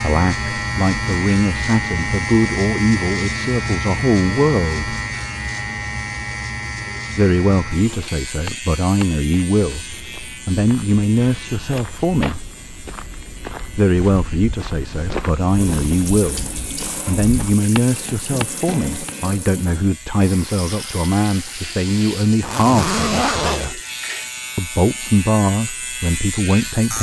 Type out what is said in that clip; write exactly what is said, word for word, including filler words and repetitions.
Black, like the ring of Saturn, for good or evil, it circles a whole world. Very well for you to say so, but I know you will, and then you may nurse yourself for me. Very well for you to say so, but I know you will, and then you may nurse yourself for me. I don't know who'd tie themselves up to a man if they knew only half of that there. For bolts and bars, when people won't take